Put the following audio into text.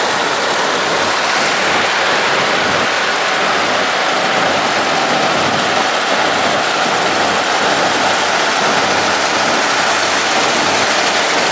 (no speech)